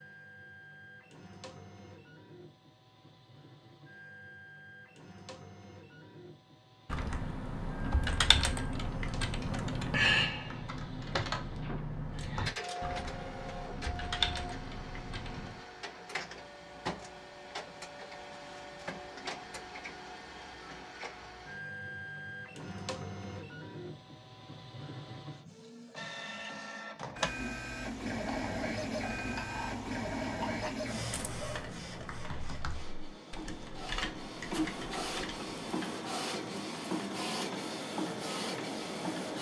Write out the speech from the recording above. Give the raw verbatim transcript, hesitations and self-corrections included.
(no speech)